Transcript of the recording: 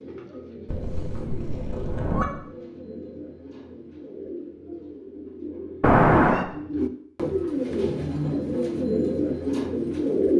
(no speech)